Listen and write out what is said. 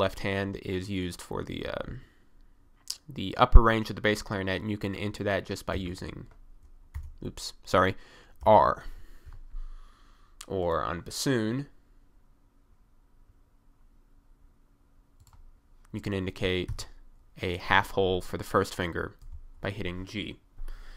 left hand is used for the upper range of the bass clarinet, and you can enter that just by using, R. Or on bassoon, you can indicate a half hole for the first finger by hitting G.